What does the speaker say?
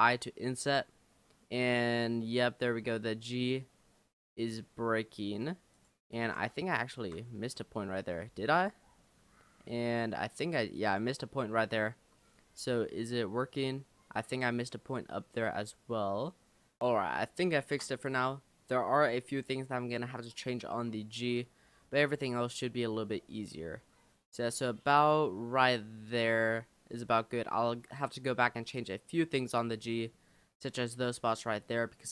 I to inset. And yep, there we go. The G is breaking. And I think I actually missed a point right there. Did I? And I think I missed a point right there. So is it working? I think I missed a point up there as well. Alright, I think I fixed it for now. There are a few things that I'm going to have to change on the G, but everything else should be a little bit easier. So about right there is about good. I'll have to go back and change a few things on the G, such as those spots right there, because